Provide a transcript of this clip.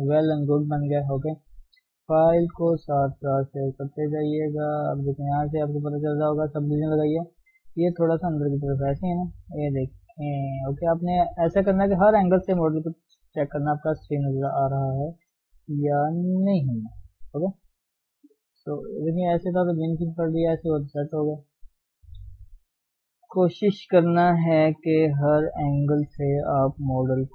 Well and good बन गया। Okay, file को साथ साथ शेयर करते जाइएगा। अब देखिए यहाँ से आपको पता चल रहा होगा सब डिवीजन लगाइए, ये थोड़ा सा अंदर की तरफ ऐसे है ना, ये देखें। ओके, आपने ऐसा करना है कि हर एंगल से मॉडल को चेक करना आपका सही नजर आ रहा है या नहीं। ओके, तो देखिए ऐसे था तो बिन कर दिया, ऐसे और सेट हो गया। कोशिश करना है कि हर एंगल से आप मॉडल